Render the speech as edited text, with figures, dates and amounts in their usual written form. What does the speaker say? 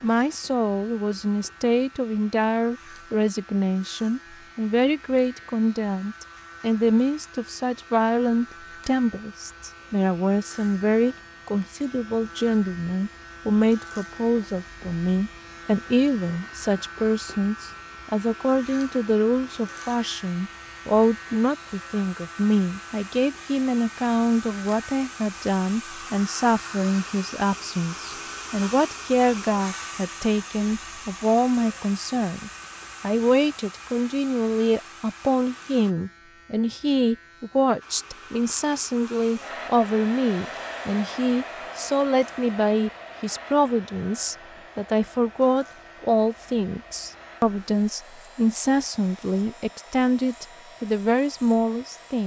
My soul was in a state of entire resignation and very great content in the midst of such violent tempests. There were some very considerable gentlemen who made proposals for me, and even such persons as, according to the rules of fashion, ought not to think of me. I gave him an account of what I had done and suffered in his absence, and what care God had taken of all my concerns. I waited continually upon him, and he watched incessantly over me, and he so led me by his providence that I forgot all things. Providence incessantly extended to the very smallest things.